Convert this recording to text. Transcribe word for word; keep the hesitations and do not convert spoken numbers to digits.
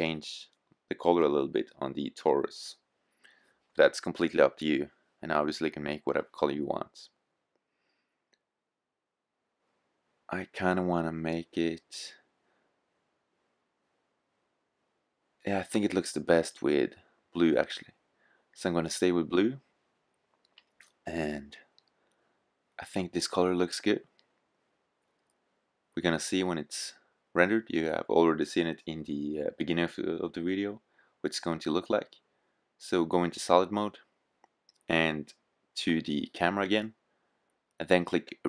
change the color a little bit on the torus. That's completely up to you, and obviously you can make whatever color you want. I kind of want to make it, yeah, I think it looks the best with blue actually. So I'm going to stay with blue, and I think this color looks good. We're going to see when it's rendered. You have already seen it in the uh, beginning of the, of the video, what it's going to look like. So go into solid mode and to the camera again, and then click